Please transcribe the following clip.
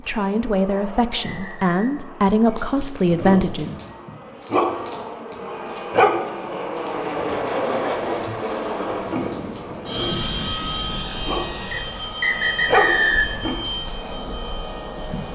try and weigh their affection, and adding up costly advantages.